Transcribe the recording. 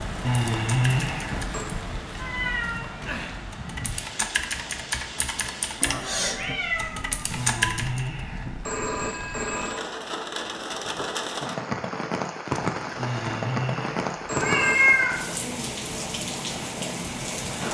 (no speech)